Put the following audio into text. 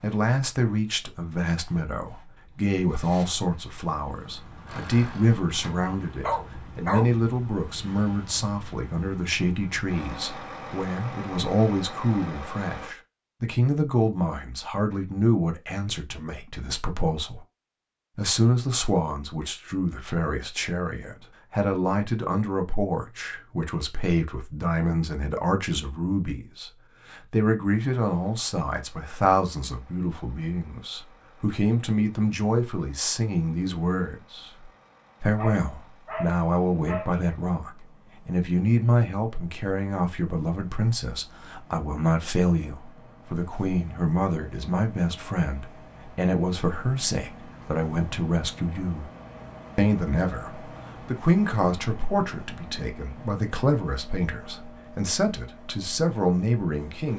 At last they reached a vast meadow, gay with all sorts of flowers. A deep river surrounded it, and many little brooks murmured softly under the shady trees, where it was always cool and fresh. The King of the Gold Mines hardly knew what answer to make to this proposal. As soon as the swans which drew the Fairy's chariot had alighted under a porch which was paved with diamonds and had arches of rubies, they were greeted on all sides by thousands of beautiful beings, who came to meet them joyfully, singing these words: "Farewell! Now I will wait by that rock, and if you need my help in carrying off your beloved Princess, I will not fail you, for the Queen, her mother, is my best friend, and it was for her sake that I went to rescue you." More than ever, the Queen caused her portrait to be taken by the cleverest painters, and sent it to several neighbouring kings.